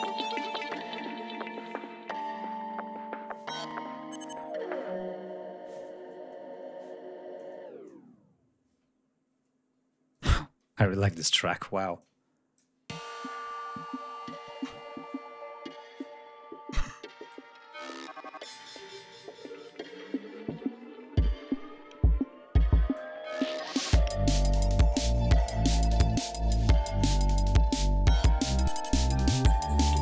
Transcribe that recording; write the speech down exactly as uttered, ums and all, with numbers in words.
I really like this track, wow.